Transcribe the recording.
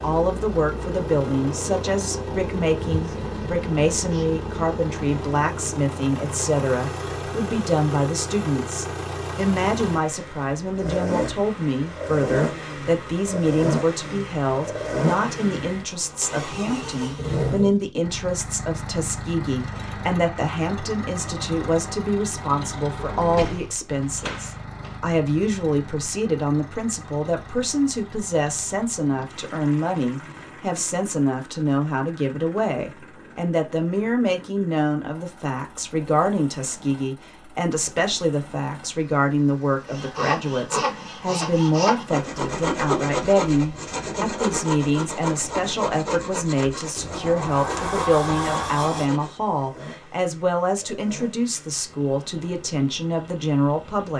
all of the work for the buildings, such as brick making, brick masonry, carpentry, blacksmithing, etc., would be done by the students. Imagine my surprise when the general told me, further, that these meetings were to be held not in the interests of Hampton, but in the interests of Tuskegee, and that the Hampton Institute was to be responsible for all the expenses. I have usually proceeded on the principle that persons who possess sense enough to earn money have sense enough to know how to give it away, and that the mere making known of the facts regarding Tuskegee, and especially the facts regarding the work of the graduates, has been more effective than outright begging. At these meetings, an especial effort was made to secure help for the building of Alabama Hall, as well as to introduce the school to the attention of the general public.